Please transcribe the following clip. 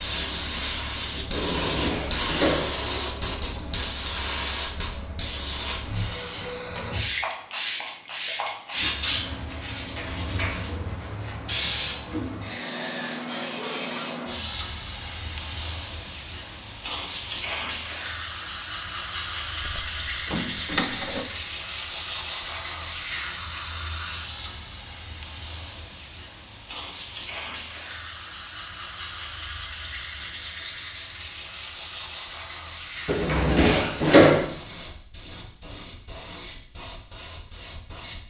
(no speech)